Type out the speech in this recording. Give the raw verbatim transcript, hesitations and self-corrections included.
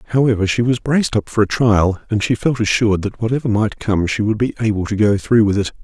However, she was braced up for a trial, and she felt assured that whatever might come she would be able to go through with it.